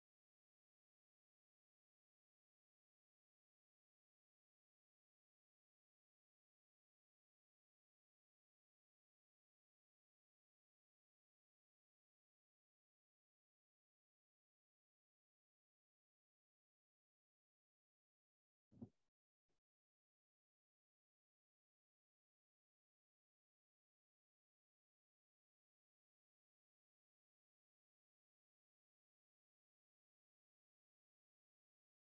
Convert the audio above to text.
(no speech)